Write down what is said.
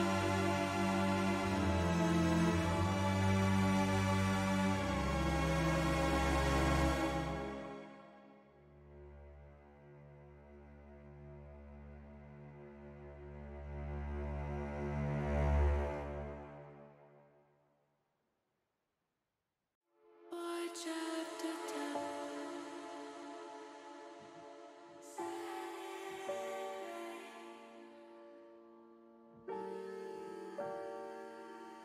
(no speech)